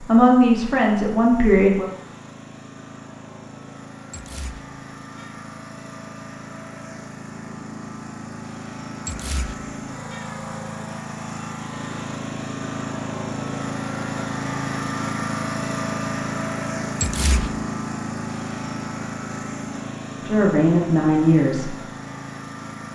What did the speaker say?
Among these friends at one period were after a reign of 9 years.